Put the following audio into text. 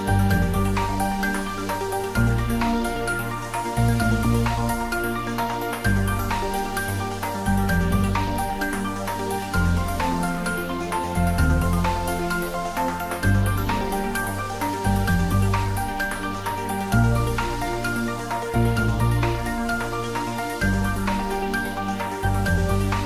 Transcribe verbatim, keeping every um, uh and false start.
(no speech)